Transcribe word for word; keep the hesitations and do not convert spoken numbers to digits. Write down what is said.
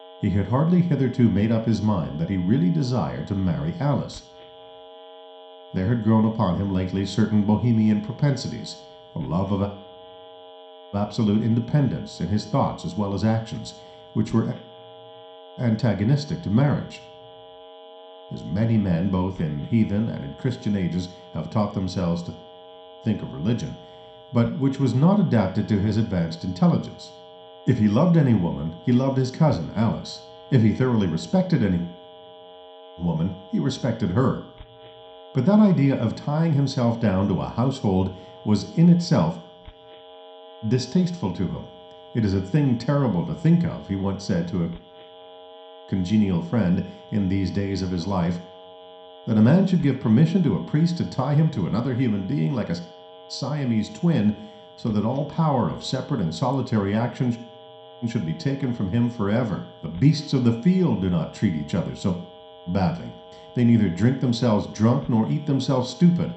He had hardly hitherto made up his mind that he really desired to marry Alice. There had grown upon him lately certain bohemian propensities, a love of absolute independence in his thoughts as well as actions, which were antagonistic to marriage. As many men, both in heathen and in Christian ages, have taught themselves to think of religion, but which was not adapted to his advanced intelligence. If he loved any woman, he loved his cousin, Alice. If he thoroughly respected any woman, he respected her. But that idea of tying himself down to a household was in itself distasteful to him. It is a thing terrible to think of, he once said to a congenial friend in these days of his life, that a man should give permission to a priest to tie him to another human being like a Siamese twin, so that all power of separate and solitary action should be taken from him forever. The beasts of the field do not treat each other so badly. They neither drink themselves drunk nor eat themselves stupid.